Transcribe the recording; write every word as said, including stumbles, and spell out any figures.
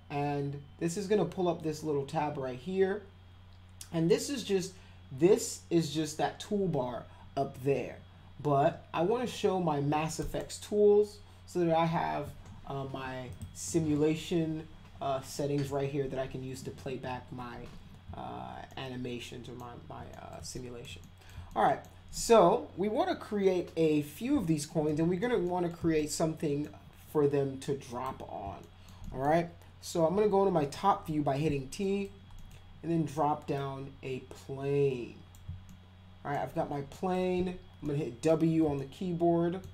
and this is going to pull up this little tab right here. And this is just, this is just that toolbar up there. But I want to show my Mass Effects tools so that I have uh, my simulation uh, settings right here that I can use to play back my uh, animations or my, my uh, simulation. All right, so we want to create a few of these coins, and we're going to want to create something for them to drop on. All right, so I'm going to go into my top view by hitting T and then drop down a plane. All right, I've got my plane. I'm going to hit W on the keyboard.